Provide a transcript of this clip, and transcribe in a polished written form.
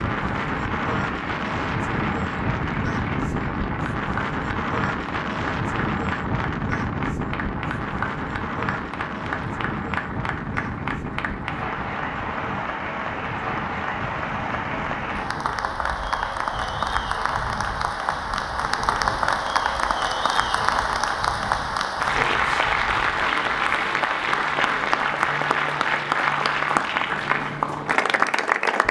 (no speech)